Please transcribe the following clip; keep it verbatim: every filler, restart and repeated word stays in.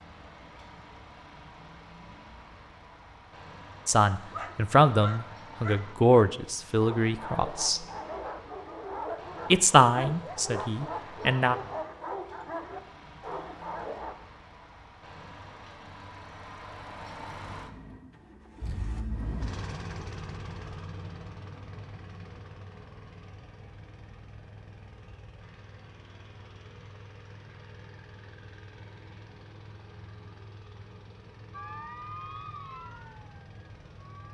Sun. In front of them hung a gorgeous filigree cross. "It's time," said he, "and now..."